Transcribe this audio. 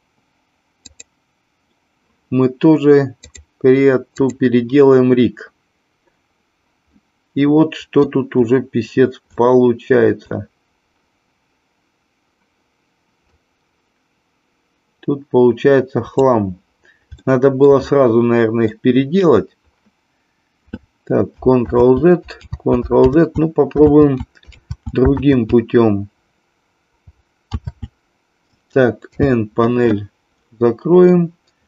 мы тоже переделаем риг. И вот что тут уже писец получается. Тут получается хлам. Надо было сразу, наверное, их переделать. Так, Ctrl-Z, Ctrl-Z. Ну, попробуем другим путем. Так, N панель закроем.